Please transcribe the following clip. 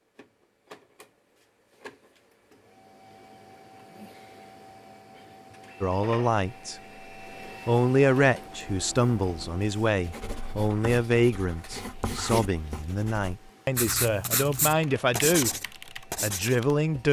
For all alike, only a wretch who stumbles on his way, only a vagrant sobbing in the night. Kindly, sir, I don't mind if I do. A drivelling